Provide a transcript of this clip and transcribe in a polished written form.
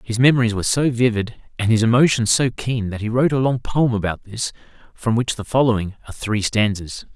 His memories were so vivid and his emotions so keen that he wrote a long poem about this, from which the following are 3 stanzas.